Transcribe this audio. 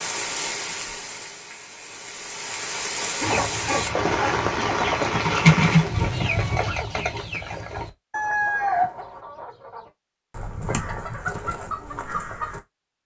(no speech)